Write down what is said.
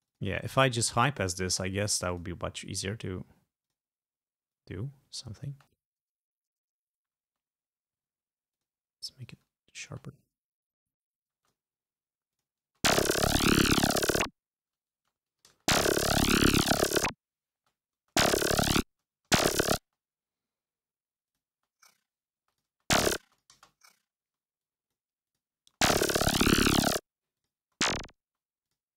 Yeah, if I just high pass this, I guess that would be much easier to do something. Let's make it sharper.